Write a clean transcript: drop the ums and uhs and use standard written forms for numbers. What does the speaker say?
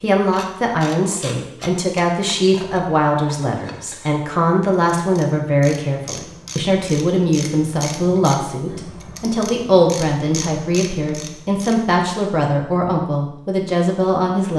He unlocked the iron safe and took out the sheaf of Wilder's letters and conned the last one over very carefully. Commissioner 2 would amuse himself with a lawsuit until the old Brandon type reappeared in some bachelor brother or uncle with a Jezebel on his